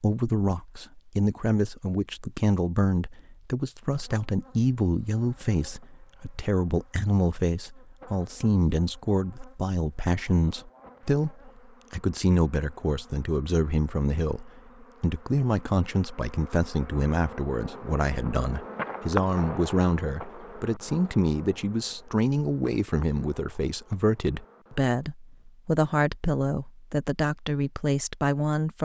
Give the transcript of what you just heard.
over the rocks, in the crevice on which the candle burned, there was thrust out an evil yellow face, a terrible animal face, all seamed and scored with vile passions. Still, I could see no better course than to observe him from the hill, and to clear my conscience by confessing to him afterwards what I had done. His arm was round her, but it seemed to me that she was straining away from him with her face averted. Bed, with a hard pillow that the doctor replaced by one from